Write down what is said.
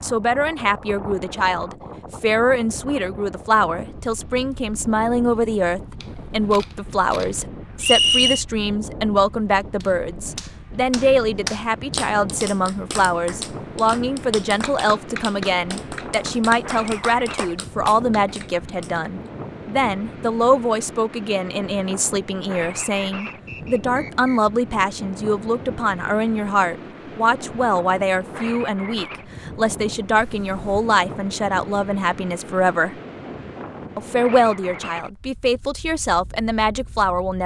So better and happier grew the child, fairer and sweeter grew the flower, till spring came smiling over the earth, and woke the flowers, set free the streams, and welcomed back the birds. Then daily did the happy child sit among her flowers, longing for the gentle elf to come again, that she might tell her gratitude for all the magic gift had done. Then the low voice spoke again in Annie's sleeping ear, saying, "The dark, unlovely passions you have looked upon are in your heart. Watch well why they are few and weak, lest they should darken your whole life and shut out love and happiness forever. Farewell, dear child. Be faithful to yourself, and the magic flower will never